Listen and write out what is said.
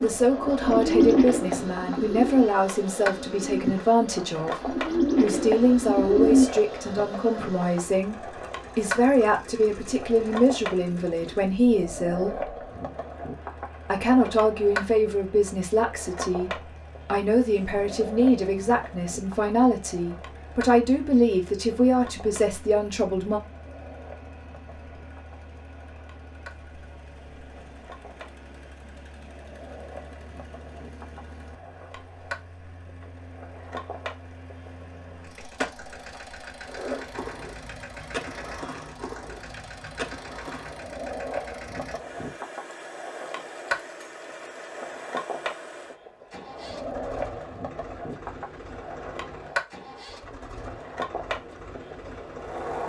The so-called hard-headed businessman who never allows himself to be taken advantage of, whose dealings are always strict and uncompromising, is very apt to be a particularly miserable invalid when he is ill. I cannot argue in favour of business laxity. I know the imperative need of exactness and finality, but I do believe that if we are to possess the untroubled mind,